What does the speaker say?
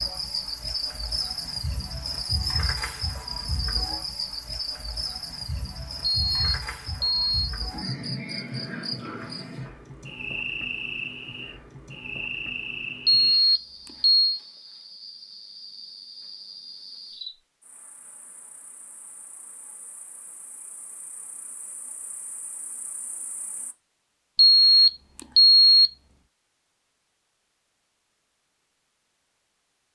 (no speech)